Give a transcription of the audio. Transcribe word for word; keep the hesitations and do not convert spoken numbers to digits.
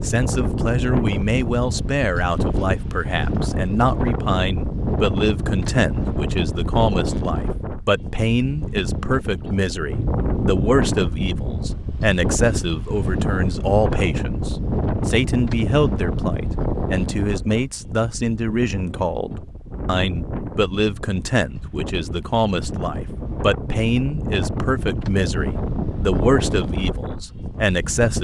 Sense of pleasure we may well spare out of life perhaps, and not repine, but live content, which is the calmest life. But pain is perfect misery, the worst of evils, and excessive overturns all patience. Satan beheld their plight, and to his mates thus in derision called, Pine, but live content, which is the calmest life. But pain is perfect misery, the worst of evils, and excessive